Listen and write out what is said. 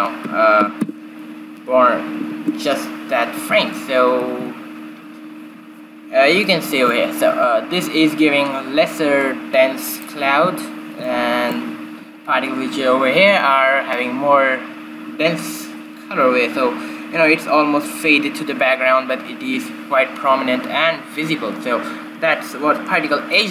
or just that frame. So you can see over here. So this is giving lesser dense cloud, and particles which over here are having more dense colorway. So it's almost faded to the background, but it is quite prominent and visible. So that's what particle edge